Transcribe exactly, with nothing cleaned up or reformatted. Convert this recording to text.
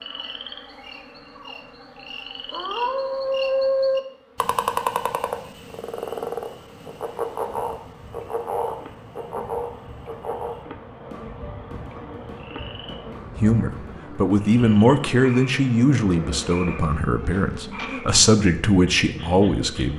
Humor, but with even more care than she usually bestowed upon her appearance, a subject to which she always gave